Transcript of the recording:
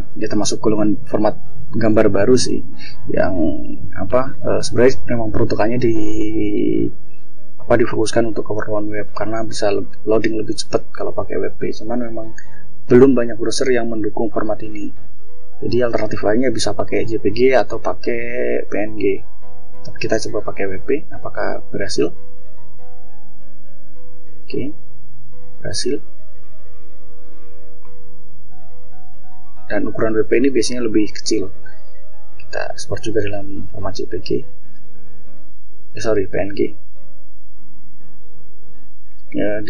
dia termasuk golongan format gambar baru sih, yang sebenarnya memang peruntukannya difokuskan untuk keperluan web karena bisa loading lebih cepat kalau pakai WebP. Cuman memang belum banyak browser yang mendukung format ini. Jadi alternatif lainnya bisa pakai JPG atau pakai PNG. Tapi kita coba pakai WebP, apakah berhasil? Oke, berhasil. Dan ukuran WebP ini biasanya lebih kecil. Kita export juga dalam format JPG. PNG. Ya,